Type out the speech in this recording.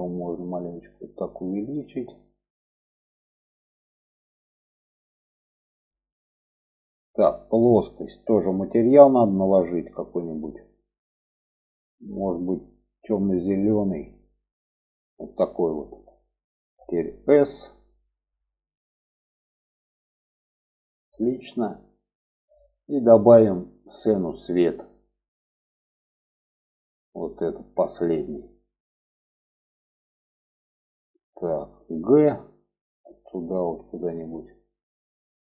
Можно маленечко так увеличить. Так, плоскость. Тоже материал надо наложить какой-нибудь. Может быть темно-зеленый. Вот такой вот. Теперь S. Отлично. И добавим сцену свет. Вот этот последний. Так, G. Отсюда вот куда-нибудь.